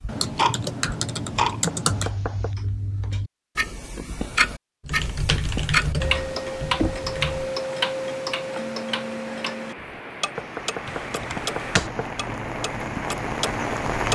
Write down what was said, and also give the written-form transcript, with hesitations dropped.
(no speech)